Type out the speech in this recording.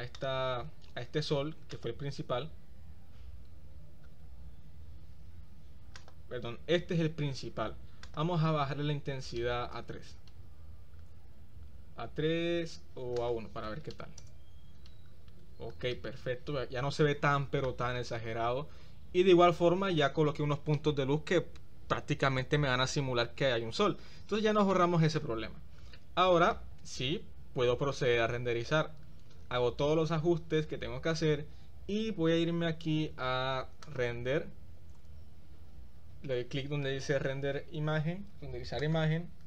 este sol, que fue el principal. Perdón, este es el principal. Vamos a bajarle la intensidad a 3. A 3 o a 1 para ver qué tal. Ok, perfecto. Ya no se ve tan pero tan exagerado. Y de igual forma ya coloqué unos puntos de luz que prácticamente me van a simular que hay un sol. Entonces ya nos ahorramos ese problema. Ahora sí puedo proceder a renderizar. Hago todos los ajustes que tengo que hacer y voy a irme aquí a render. Le doy clic donde dice render imagen, renderizar imagen.